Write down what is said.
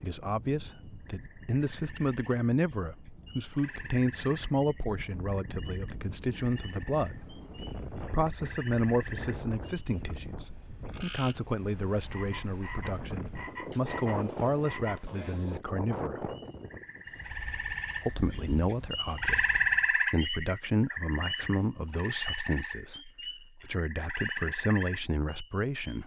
It is obvious that in the system of the graminivora, whose food contains so small a portion relatively of the constituents of the blood, the process of metamorphosis in existing tissues, and consequently the restoration or reproduction, must go on far less rapidly than in the carnivora. Ultimately, no other object than the production of a maximum of those substances which are adapted for assimilation and respiration